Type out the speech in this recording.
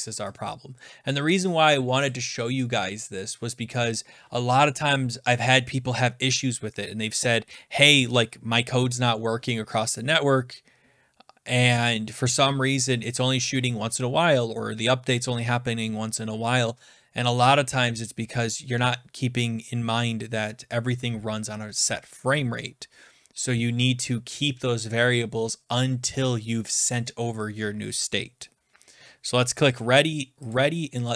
is our problem. And the reason why I wanted to show you guys this was because a lot of times I've had people have issues with it and they've said, hey, like my code's not working across the network and for some reason it's only shooting once in a while, or the update's only happening once in a while. And a lot of times it's because you're not keeping in mind that everything runs on a set frame rate. So you need to keep those variables until you've sent over your new state. So let's click ready, and